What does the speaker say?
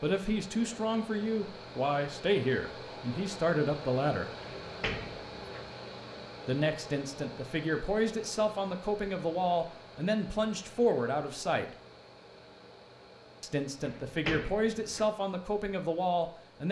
But if he's too strong for you, why, stay here. And he started up the ladder. The next instant, the figure poised itself on the coping of the wall and then plunged forward out of sight. The next instant, the figure poised itself on the coping of the wall